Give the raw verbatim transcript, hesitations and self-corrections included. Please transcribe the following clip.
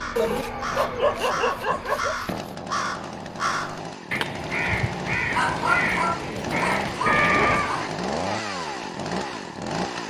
(no speech)